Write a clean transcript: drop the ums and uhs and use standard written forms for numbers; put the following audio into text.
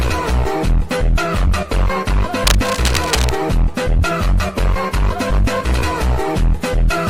(no speech)